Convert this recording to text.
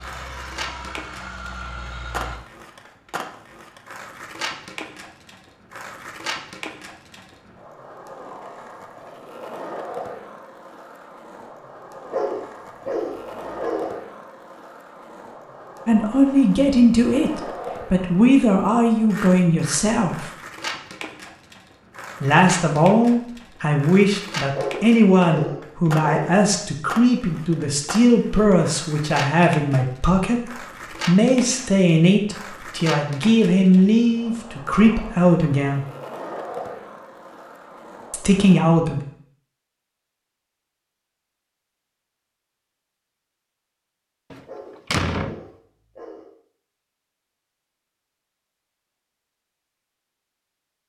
And only get into it, but whither are you going yourself? Last of all, I wish that anyone whom I ask to creep into the steel purse which I have in my pocket may stay in it till I give him leave to creep out again. Sticking out